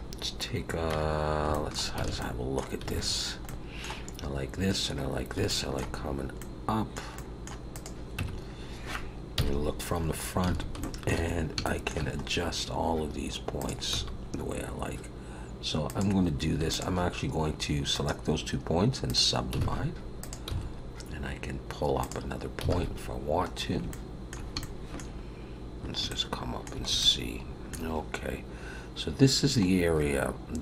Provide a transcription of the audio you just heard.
Let's take let's have a look at this. I like this and I like this. I like coming up. We look from the front, and I can adjust all of these points the way I like. So I'm going to do this. I'm actually going to select those 2 points and subdivide, and I can pull up another point if I want to. Let's just come up and see. Okay, so this is the area